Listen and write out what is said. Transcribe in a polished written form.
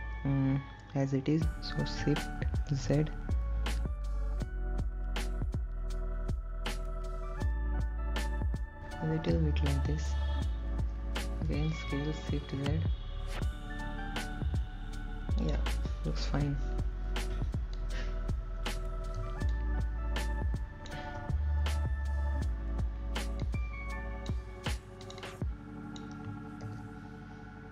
as it is. So Shift Z. A little bit like this. Again scale, Shift Z. Yeah, looks fine.